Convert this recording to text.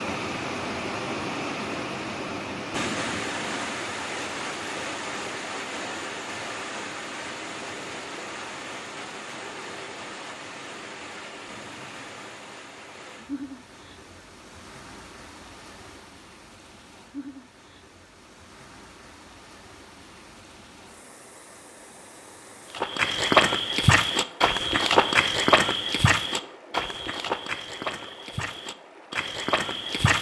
(no speech)